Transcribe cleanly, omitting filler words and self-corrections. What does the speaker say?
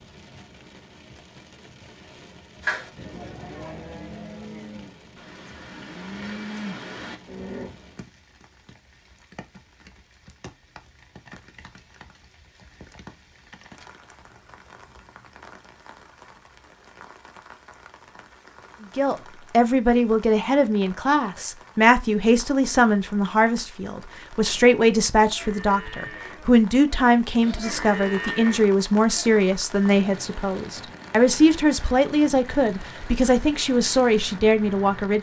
Gil, everybody will get ahead of me in class. Matthew, hastily summoned from the harvest field, was straightway dispatched for the doctor, who in due time came to discover that the injury was more serious than they had supposed. I received her as politely as I could, because I think she was sorry she dared me to walk originally.